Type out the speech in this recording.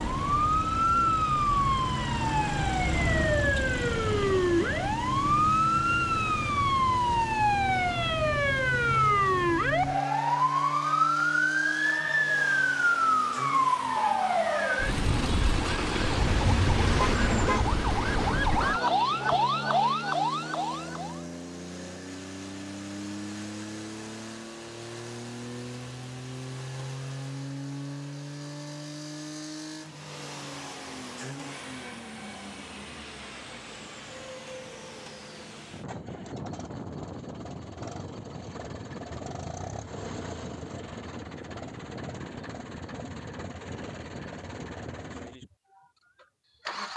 (no speech)